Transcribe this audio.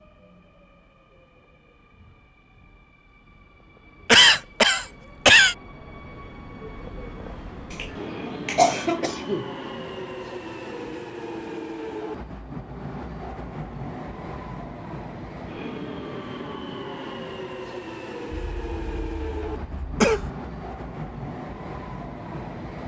(no speech)